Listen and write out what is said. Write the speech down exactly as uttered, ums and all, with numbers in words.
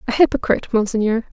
A hypocrite, Monseigneur.